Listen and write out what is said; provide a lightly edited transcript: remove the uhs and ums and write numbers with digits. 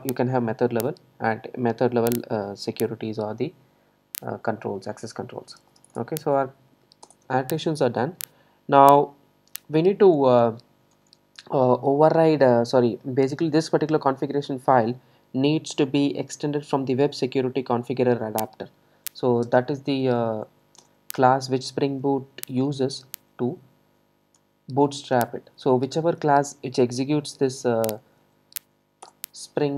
you can have method level, and method level securities are the controls, access controls. Okay, so our annotations are done. Now we need to override, basically this particular configuration file needs to be extended from the web security configurer adapter. So that is the class which Spring Boot uses to bootstrap it. So whichever class which executes this Spring